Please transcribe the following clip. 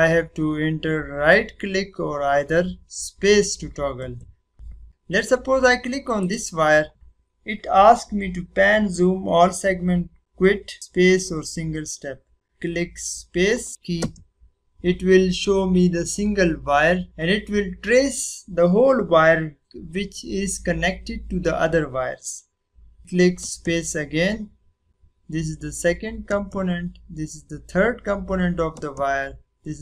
I have to enter right click or either space to toggle. Let's suppose I click on this wire. It asks me to pan, zoom, all segment, quit, space or single step. Click space key. It will show me the single wire and it will trace the whole wire which is connected to the other wires. Click space again. This is the second component. This is the third component of the wire.